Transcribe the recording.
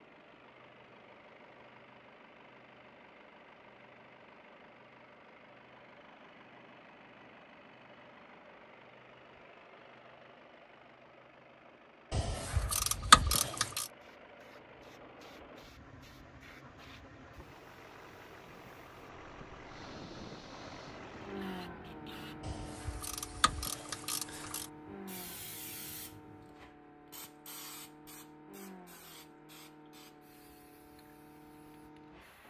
(no speech)